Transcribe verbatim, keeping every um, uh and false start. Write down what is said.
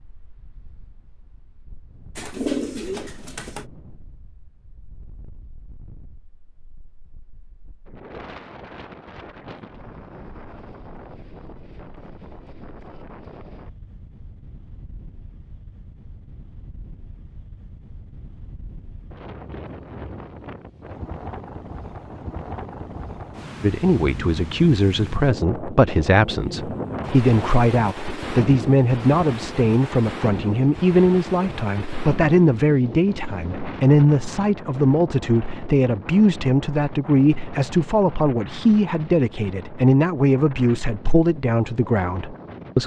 Anyway to his accusers as present, but his absence. He then cried out that these men had not abstained from affronting him even in his lifetime, but that in the very daytime, and in the sight of the multitude, they had abused him to that degree as to fall upon what he had dedicated, and in that way of abuse had pulled it down to the ground.